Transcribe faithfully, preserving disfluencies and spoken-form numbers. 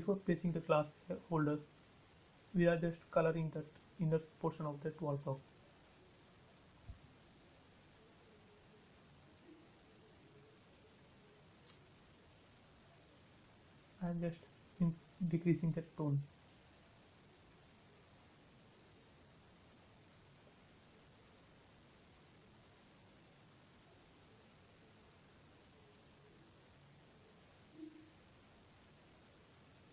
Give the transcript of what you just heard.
before placing the glass holder, we are just coloring that inner portion of that wall clock. I am just in decreasing the tone.